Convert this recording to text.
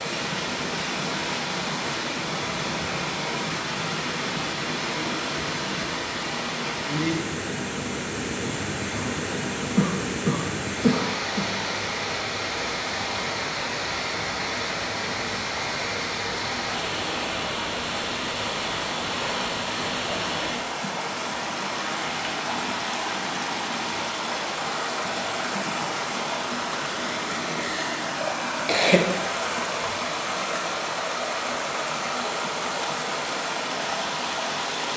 (no speech)